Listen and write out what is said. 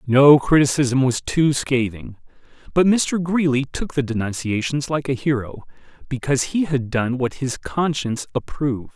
No criticism was too scathing, but Mr. Greeley took the denunciations like a hero because he had done what his conscience approved.